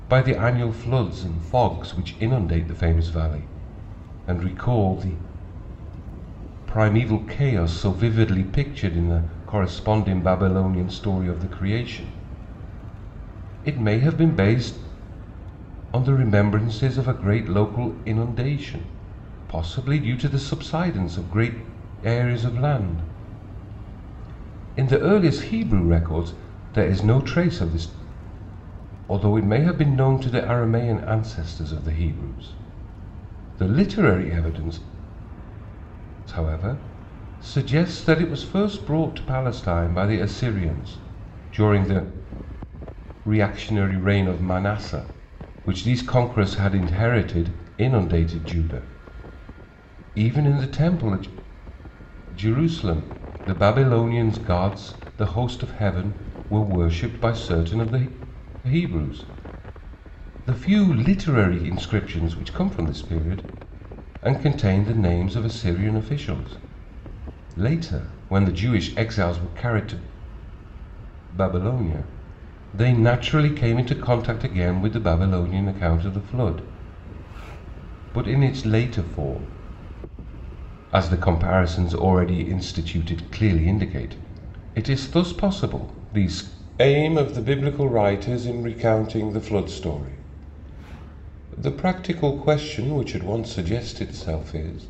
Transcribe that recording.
by the annual floods and fogs which inundate the famous valley, and recall the primeval chaos so vividly pictured in the corresponding Babylonian story of the creation. It may have been based on the remembrances of a great local inundation, possibly due to the subsidence of great areas of land. In the earliest Hebrew records, there is no trace of this, although it may have been known to the Aramaean ancestors of the Hebrews. The literary evidence, however, suggests that it was first brought to Palestine by the Assyrians during the reactionary reign of Manasseh, which these conquerors had inundated Judah. Even in the temple at Jerusalem, the Babylonians' gods, the host of heaven, were worshipped by certain of the Hebrews. The few literary inscriptions which come from this period and contain the names of Assyrian officials. Later, when the Jewish exiles were carried to Babylonia, they naturally came into contact again with the Babylonian account of the flood, but in its later form, as the comparisons already instituted clearly indicate. It is thus possible the aim of the biblical writers in recounting the flood story. The practical question which at once suggests itself is,